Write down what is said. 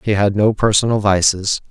He had no personal vices.